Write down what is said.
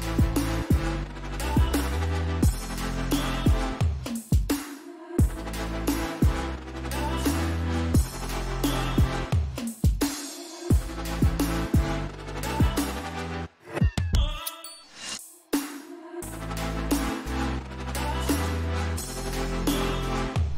(no speech)